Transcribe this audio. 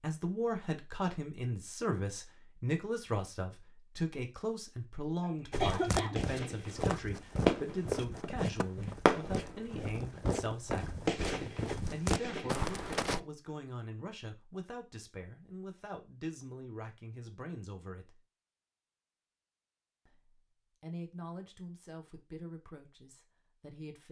As the war had caught him in service, Nicholas Rostov took a close and prolonged part in the defense of his country, but did so casually, without any aim at self-sacrifice. And he therefore looked at what was going on in Russia without despair and without dismally racking his brains over it. And he acknowledged to himself with bitter reproaches that he had